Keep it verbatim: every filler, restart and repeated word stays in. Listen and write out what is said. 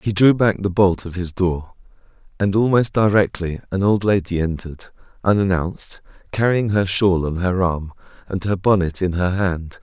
He drew back the bolt of his door, and almost directly an old lady entered, unannounced, carrying her shawl on her arm and her bonnet in her hand.